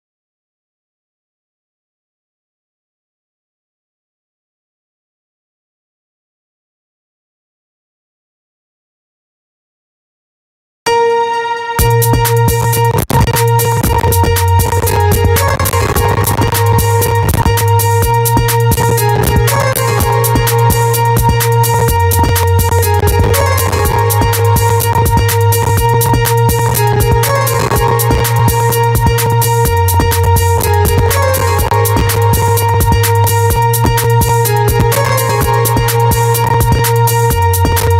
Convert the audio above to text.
(no speech)